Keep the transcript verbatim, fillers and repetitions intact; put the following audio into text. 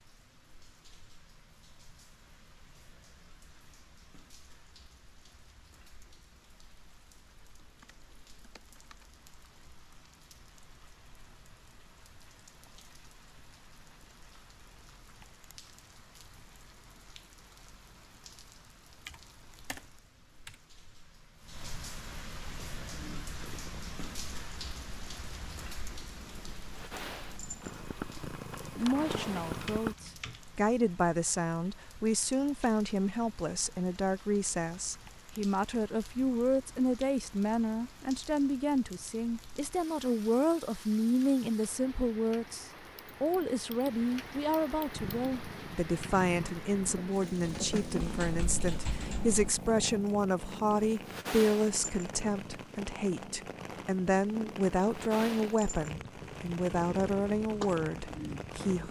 Emotional quotes. Guided by the sound, we soon found him helpless in a dark recess. He muttered a few words in a dazed manner, and then began to sing. Is there not a world of meaning in the simple words? All is ready, we are about to go. The defiant and insubordinate chieftain for an instant, his expression one of haughty, fearless contempt and hate. And then, without drawing a weapon, and without uttering a word, he